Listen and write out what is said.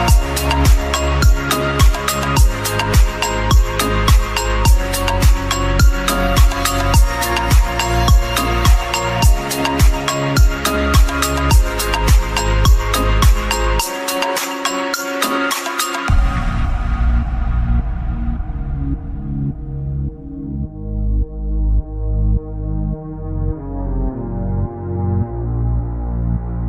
(no speech)